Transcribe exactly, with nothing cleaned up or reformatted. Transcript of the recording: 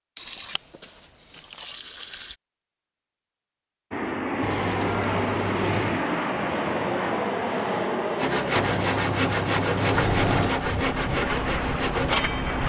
(no speech)